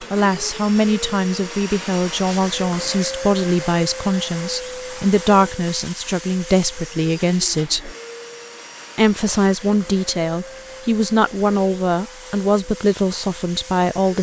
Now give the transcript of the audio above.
Alas, how many times have we beheld Jean Valjean seized bodily by his conscience in the darkness and struggling desperately against it. Emphasize one detail: he was not won over, and was but little softened by all the